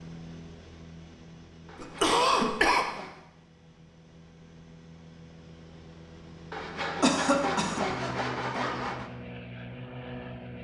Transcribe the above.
(no speech)